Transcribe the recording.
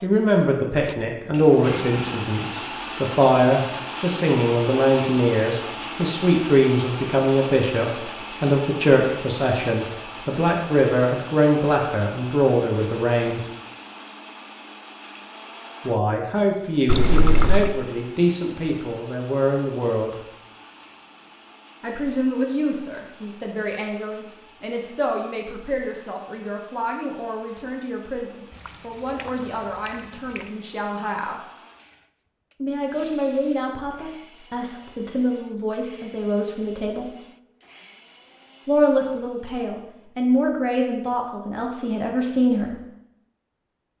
He remembered the picnic and all its incidents, the fire, the singing of the mountaineers, his sweet dreams of becoming a bishop, and of the church procession. The black river had grown blacker and broader with the rain. Why, how few even outwardly decent people there were in the world! "I presume it was you, sir," he said very angrily, "and if so, you may prepare yourself for either a flogging or a return to your prison, for one or the other I am determined you shall have." "May I go to my room now, Papa?" asked the timid little voice as they rose from the table. Flora looked a little pale, and more grave and thoughtful than Elsie had ever seen her.